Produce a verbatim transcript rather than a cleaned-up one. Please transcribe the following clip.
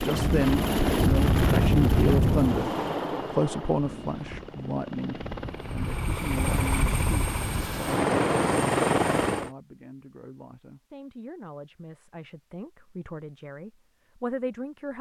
Just then, a crashing peal of thunder, close upon a flash of lightning, and a hissing The sky began to grow lighter. Same to your knowledge, miss, I should think, retorted Jerry. Whether they drink your